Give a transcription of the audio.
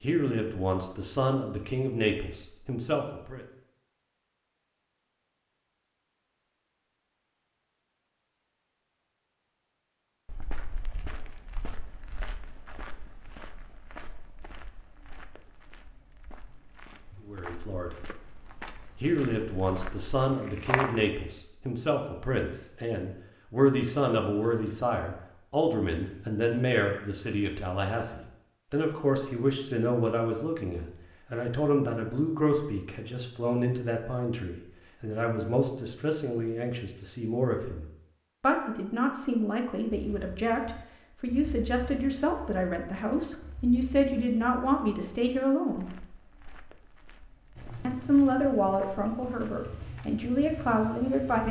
Here lived once the son of the King of Naples, himself a prince. We're in Florida. Here lived once the son of the King of Naples, himself a prince, and worthy son of a worthy sire, alderman, and then mayor of the city of Tallahassee. Then, of course, he wished to know what I was looking at, and I told him that a blue grosbeak had just flown into that pine tree, and that I was most distressingly anxious to see more of him. But it did not seem likely that you would object, for you suggested yourself that I rent the house, and you said you did not want me to stay here alone. Handsome leather wallet for Uncle Herbert, and Julia Cloud lingered by the